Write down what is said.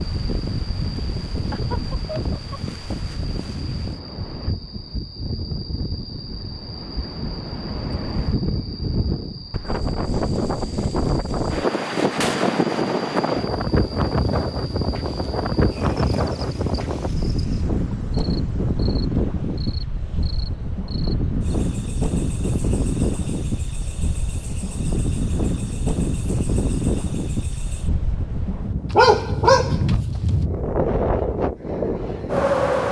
(no speech)